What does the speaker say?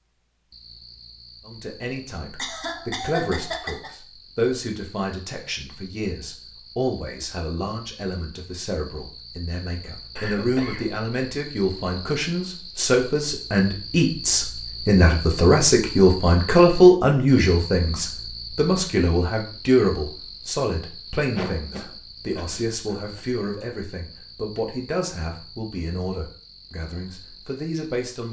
Belong to any type, the cleverest crooks, those who defy detection for years, always have a large element of the cerebral in their makeup. In the room of the alimentive, you'll find cushions, sofas, and eats. In that of the thoracic, you'll find colourful, unusual things. The muscular will have durable, solid, plain things. The osseous will have fewer of everything, but what he does have will be in order. Gatherings, for these are based on